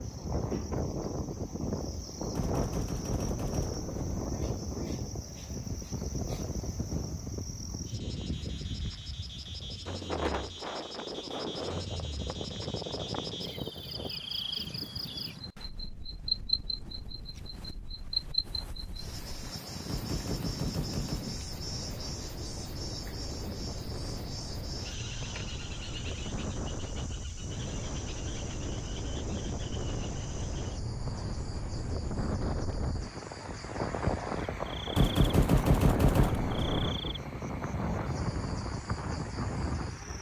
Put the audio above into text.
(no speech)